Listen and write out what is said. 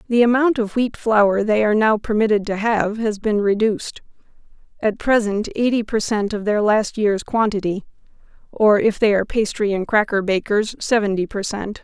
The amount of wheat flour they are now permitted to have has been reduced. At present, 80% of their last year's quantity, or if they are pastry and cracker bakers, 70%.